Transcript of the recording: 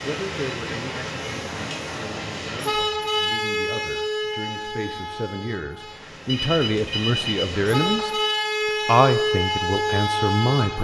Whether there were any leaving the other during the space of 7 years, entirely at the mercy of their enemies? I think it will answer my